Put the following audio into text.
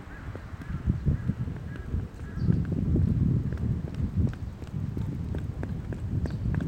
(no speech)